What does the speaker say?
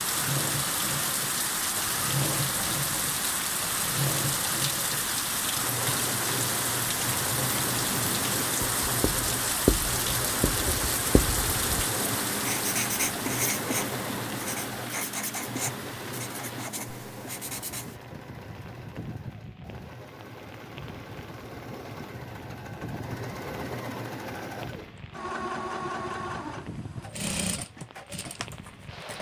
(no speech)